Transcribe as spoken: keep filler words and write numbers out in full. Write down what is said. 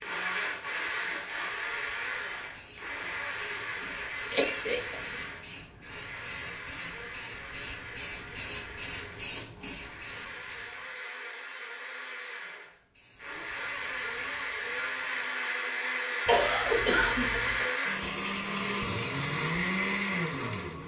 (no speech)